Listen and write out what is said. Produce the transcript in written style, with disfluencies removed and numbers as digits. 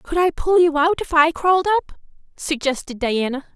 "Could I pull you out if I crawled up?" suggested Diana.